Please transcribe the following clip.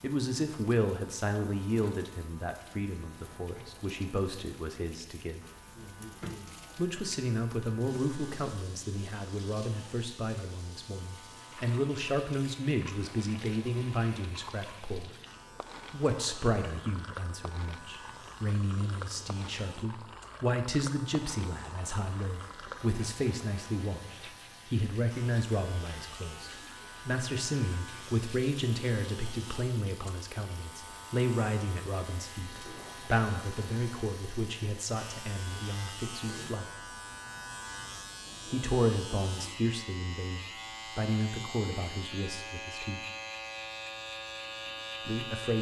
It was as if Will had silently yielded him that freedom of the forest, which he boasted was his to give. Munch was sitting up with a more rueful countenance than he had when Robin had first spied him on this morning, and little sharp-nosed Midge was busy bathing and binding his cracked cord. "What sprite are you?" answered Munch, reining in his steed sharply. "Why, 'tis the gypsy lad, as high live, with his face nicely washed." He had recognized Robin by his clothes. Master Simeon, with rage and terror depicted plainly upon his countenance, lay writhing at Robin's feet, bound with the very cord with which he had sought to end young Fitzooth's life. He tore at his bonds fiercely in vain, biting at the cord about his wrists with his teeth. Afraid